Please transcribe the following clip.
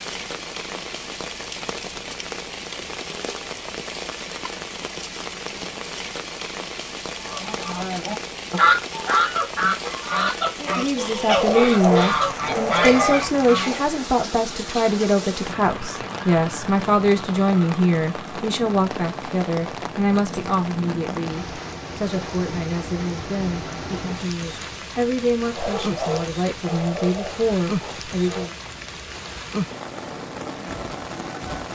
Leaves this afternoon, you know. And it's been so snowy, she hasn't thought best to try to get over to the house. Yes, my father is to join me here. We shall walk back together, and I must be off immediately. Such a fortnight as it has been, he continued. Every day more precious and more delightful than the day before.